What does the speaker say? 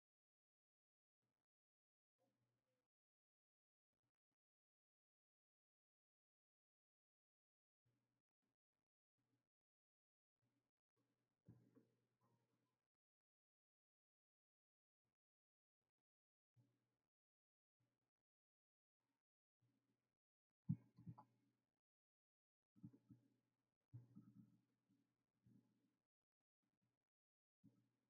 (no speech)